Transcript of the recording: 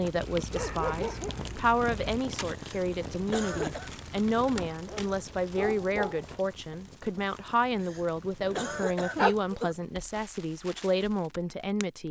that was despised. Power of any sort carried its immunity, and no man, unless by very rare good fortune, could mount high in the world without incurring a few unpleasant necessities which laid him open to enmity.